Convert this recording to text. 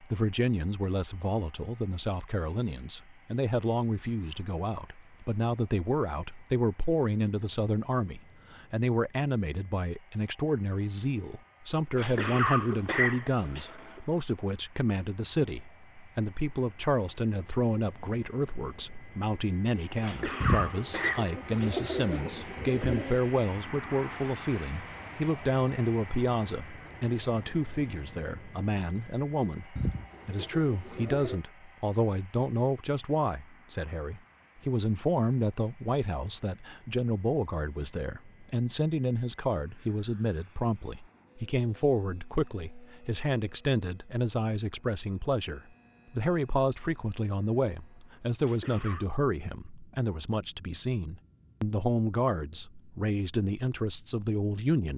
The Virginians were less volatile than the South Carolinians, and they had long refused to go out. But now that they were out, they were pouring into the Southern army, and they were animated by an extraordinary zeal. Sumter had 140 guns, most of which commanded the city, and the people of Charleston had thrown up great earthworks, mounting many cannon. Jarvis, Ike, and Mrs. Simmons gave him farewells which were full of feeling. He looked down into a piazza, and he saw 2 figures there, a man and a woman. "It is true, he doesn't, although I don't know just why," said Harry. He was informed at the White House that General Beauregard was there, and sending in his card, he was admitted promptly. He came forward quickly, his hand extended and his eyes expressing pleasure. But Harry paused frequently on the way, as there was nothing to hurry him, and there was much to be seen. The Home Guards, raised in the interests of the old Union,